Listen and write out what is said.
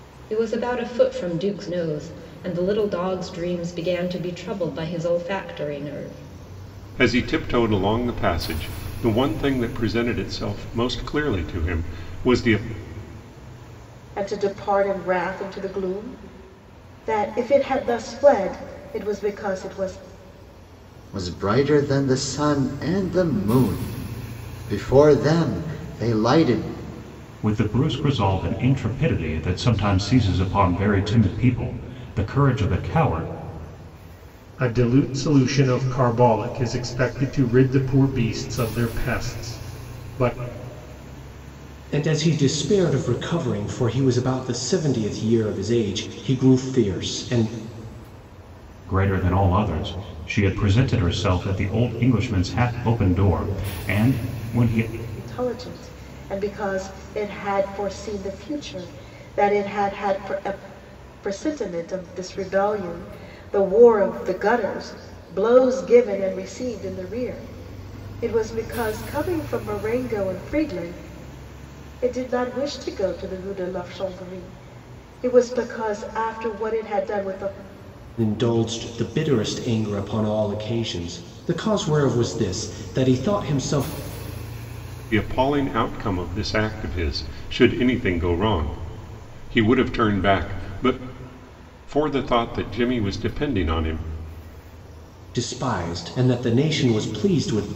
It was about a foot from Duke's nose, and the little dog's dreams began to be troubled by his olfactory nerve. As he tiptoed along the passage, the one thing that presented itself most clearly to him was and to depart in wrath into the gloom, that if it had thus fled, it was because it was brighter than the sun and the moon. Before them they lighted. With the brusque resolve and intrepidity that sometimes seizes upon very timid people, the courage of a coward. A dilute solution of carbolic is expected to rid the poor beasts of their pests, but... And as he despaired of recovering, for he was about the 70th year of his age, he grew fierce, and... Greater than all others, she had presented herself at the old Englishman's half-open door, and when he... Intelligent, and because it had foreseen the future, that it had had a presentiment of this rebellion, the war of the gutters, blows given and received in the rear. It was because, coming from Marengo and Friedland, it did not wish to go to the Rue de la Chanvrerie. It was because, after what it had done with the... indulged the bitterest anger upon all occasions, the cause whereof was this, that he thought himself... The appalling outcome of this act of his, should anything go wrong. He would have turned back, but for the thought that Jimmy was depending on him. Despised, and that the nation was pleased with